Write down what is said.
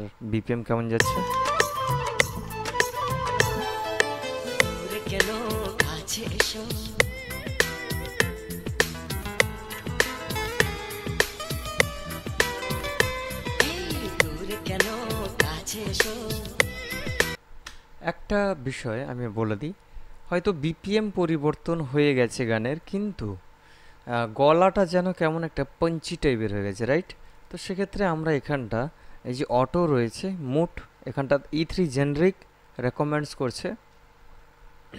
BPM কেমন যাচ্ছে? একটা বিষয় আমি বলে দিই, হয়তো বিপিএম পরিবর্তন হয়ে গেছে গানের, কিন্তু গলাটা যেন কেমন একটা পাঞ্চি টাইপের হয়ে গেছে, রাইট? তো সেক্ষেত্রে আমরা এখানটা এই যে অটো রয়েছে, মুড এখানটা E3 জেনারিক রেকমেন্ডস করছে